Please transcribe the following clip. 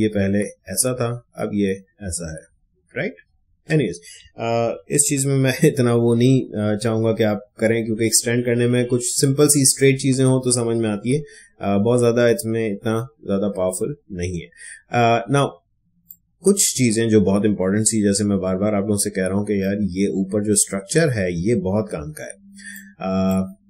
ये पहले ऐसा था, अब ये ऐसा है, राइट। एनीवेज, इस चीज में मैं इतना वो नहीं चाहूंगा कि आप करें, क्योंकि एक्सटेंड करने में कुछ सिंपल सी स्ट्रेट चीजें हो तो समझ में आती है, बहुत ज्यादा इसमें इतना ज्यादा पावरफुल नहीं है। नाउ कुछ चीजें जो बहुत इंपॉर्टेंट सी, जैसे मैं बार बार आप लोगों से कह रहा हूं कि यार ये ऊपर जो स्ट्रक्चर है ये बहुत काम का है।